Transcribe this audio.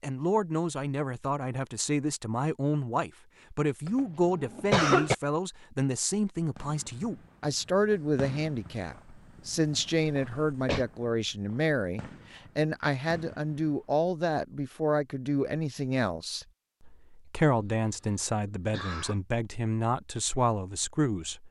And Lord knows I never thought I'd have to say this to my own wife. But if you go defending these fellows, then the same thing applies to you. I started with a handicap, since Jane had heard my declaration to Mary, and I had to undo all that before I could do anything else. Carol danced inside the bedrooms and begged him not to swallow the screws.